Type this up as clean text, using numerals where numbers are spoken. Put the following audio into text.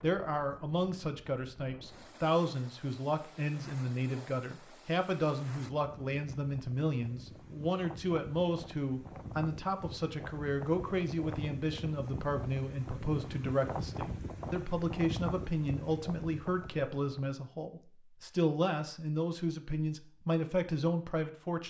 There are, among such gutter snipes, thousands whose luck ends in the native gutter, half a dozen whose luck lands them into millions, 1 or 2 at most who, on the top of such a career, go crazy with the ambition of the parvenu and propose to direct the state. Their publication of opinion ultimately hurt capitalism as a whole. Still less in those whose opinions might affect his own private fortune.